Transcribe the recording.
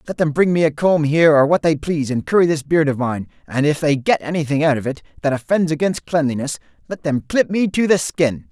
Let them bring me a comb here or what they please and curry this beard of mine, and if they get anything out of it that offends against cleanliness, let them clip me to the skin.